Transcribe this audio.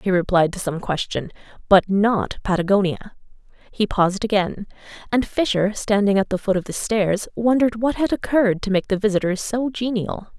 he replied to some question, but not Patagonia. He paused again, and Fisher, standing at the foot of the stairs, wondered what had occurred to make the visitors so genial.